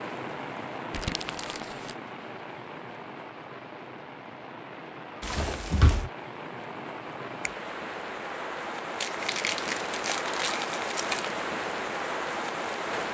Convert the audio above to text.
(no speech)